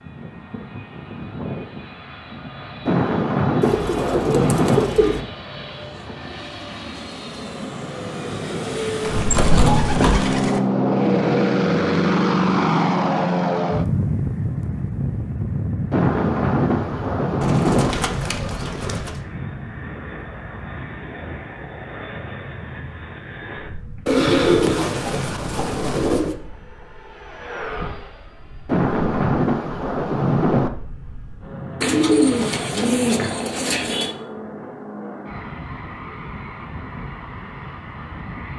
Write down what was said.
(no speech)